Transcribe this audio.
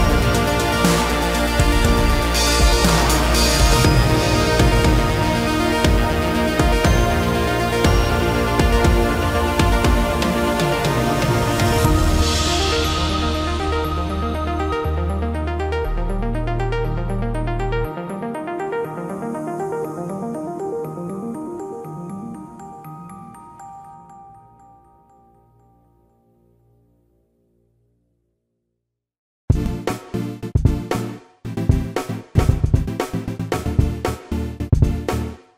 (no speech)